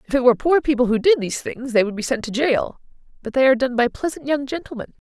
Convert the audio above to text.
If it were poor people who did these things, they would be sent to jail. But they are done by pleasant young gentlemen.